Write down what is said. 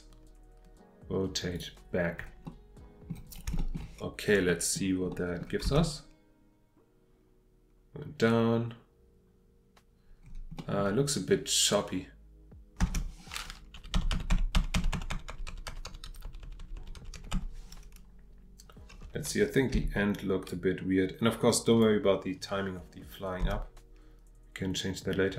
rotate back. Okay, let's see what that gives us. Went down. It looks a bit choppy. Let's see, I think the end looked a bit weird. And of course, don't worry about the timing of the flying up. You can change that later.